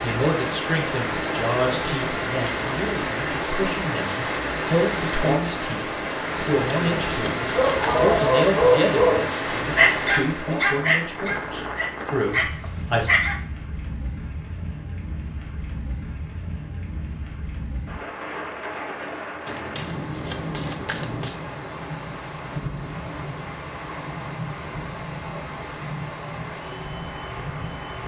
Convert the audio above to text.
In order to strengthen his jaws, teeth, and neck, merely after pushing them, tilt between his teeth to a 1-inch curve, or to nail together with his teeth 2 3/4-inch curves. True,